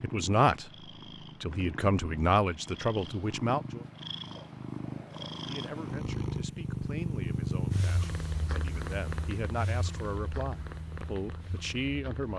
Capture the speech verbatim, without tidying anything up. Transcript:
It was not, till he had come to acknowledge the trouble to which Mountjoy he had ever ventured to speak plainly of his own passion, and even then he had not asked for a reply. Oh, but she and her mother